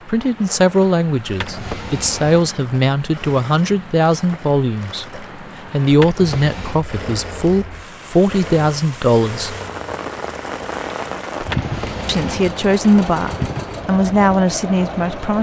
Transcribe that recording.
Printed in several languages, its sales have mounted to 100,000 volumes, and the author's net profit is full $40,000. Since he had chosen the bar and was now one of Sydney's most prominent